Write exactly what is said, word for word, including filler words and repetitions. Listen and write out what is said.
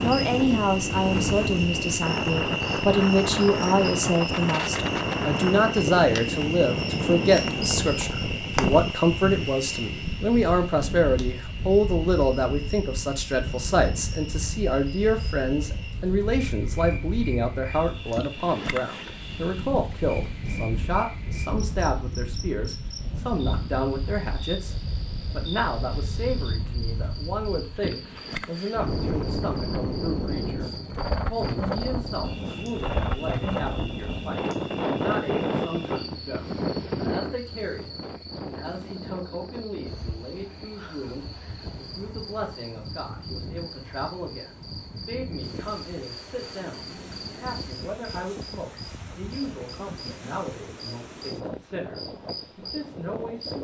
Nor any house, I am certain, Mister Sandfield, but in which you are yourself the master. I do not desire to live to forget Scripture, and what comfort it was to me, when we are in prosperity, oh the little that we think of such dreadful sights, and to see our dear friends and relations lie bleeding out their heart blood upon the ground. There were twelve killed, some shot, some stabbed with their spears, some knocked down with their hatchets. But now that was savory to me that one would think was enough to turn the stomach of a brute creature. He told me he himself was wounded in the leg in half a year's fight, and not able some time to go. But as they carried him, and as he took oaken leaves and laid to his wound, and through the blessing of God he was able to travel again, bade me come in and sit down, asking whether I would smoke, the usual compliment nowadays amongst saints and sinners. Did this no way suit